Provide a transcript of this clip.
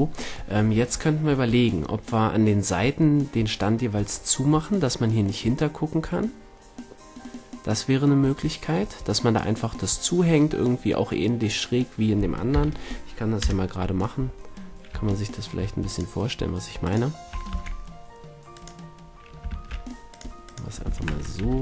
Jetzt könnten wir überlegen, ob wir an den Seiten den Stand jeweils zumachen, dass man hier nicht hintergucken kann. Das wäre eine Möglichkeit, dass man da einfach das zuhängt, irgendwie auch ähnlich schräg wie in dem anderen. Ich kann das ja mal gerade machen. Kann man sich das vielleicht ein bisschen vorstellen, was ich meine. Das einfach mal so.